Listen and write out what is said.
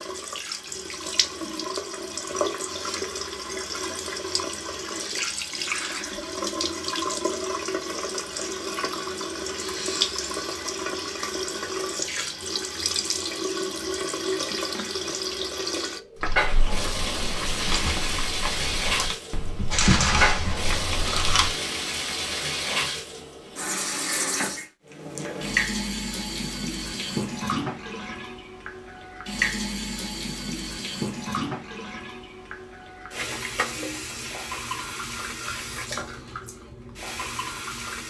(no speech)